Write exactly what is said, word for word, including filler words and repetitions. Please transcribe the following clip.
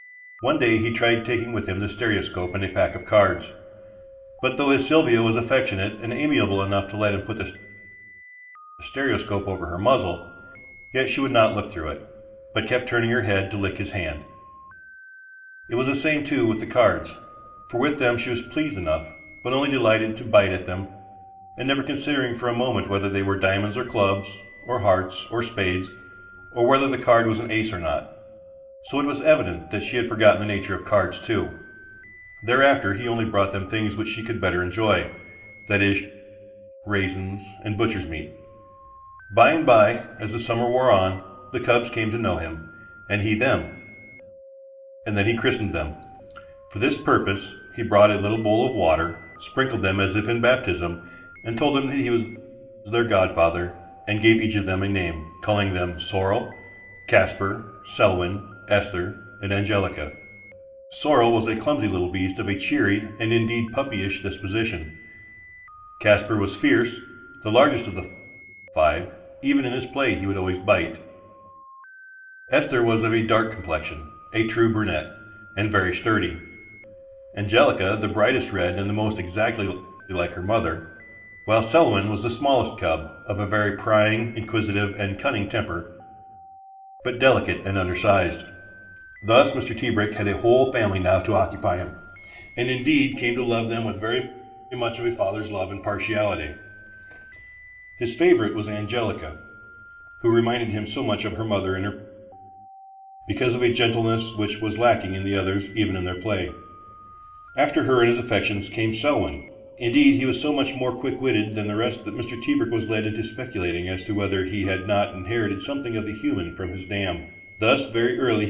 One day he tried taking with him the stereoscope and a pack of cards. But though his Sylvia was affectionate and amiable enough to let him put the stereoscope over her muzzle, yet she would not look through it, but kept turning her head to lick his hand. It was the same, too, with the cards, for with them she was pleased enough, but only delighted to bite at them, and never considering for a moment whether they were diamonds or clubs, or hearts or spades, or whether the card was an ace or not. So it was evident that she had forgotten the nature of cards, too. Thereafter he only brought them things which she could better enjoy, that is, raisins and butcher's meat. By and by, as the summer wore on, the cubs came to know him, and he them, and then he christened them. For this purpose he brought a little bowl of water, sprinkled them as if in baptism, and told them that he was their godfather, and gave each of them a name, calling them Sorrel, Casper, Selwyn, Esther, and Angelica. Sorrel was a clumsy little beast of a cheery and indeed puppyish disposition. Casper was fierce, the largest of the five. Even in his play he would always bite. Esther was of a dark complexion, a true brunette, and very sturdy. Angelica, the brightest red and the most exactly like her mother, while Selwyn was the smallest cub, of a very prying, inquisitive, and cunning temper, but delicate and undersized. Thus Mister Tebrick had a whole family now to occupy him, and indeed came to love them with very much of a father's love and partiality. His favorite was Angelica, who reminded him so much of her mother in her because of a gentleness which was lacking in the others, even in their play. After her in his affections came Selwyn. Indeed, he was so much more quick-witted than the rest that Mister Tebrick was led into speculating as to whether he had not inherited something of the human from his dam. Thus, very early